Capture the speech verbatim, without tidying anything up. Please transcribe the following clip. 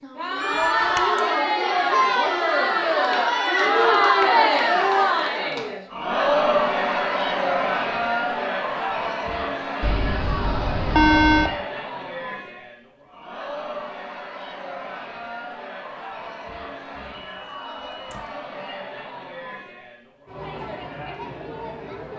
(no speech)